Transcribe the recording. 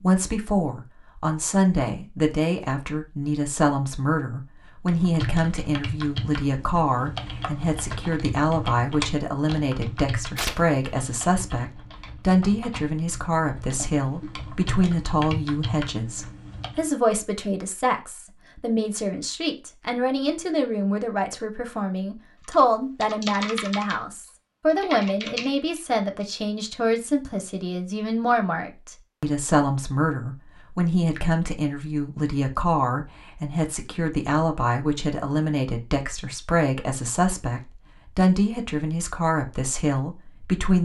Once before, on Sunday, the day after Nita Selim's murder, when he had come to interview Lydia Carr and had secured the alibi which had eliminated Dexter Sprague as a suspect, Dundee had driven his car up this hill between the tall yew hedges. His voice betrayed his sex. The maidservant shrieked, and running into the room where the rites were performing, told that a man was in the house. For the women, it may be said that the change towards simplicity is even more marked. Nita Selim's murder, when he had come to interview Lydia Carr and had secured the alibi which had eliminated Dexter Sprague as a suspect, Dundee had driven his car up this hill between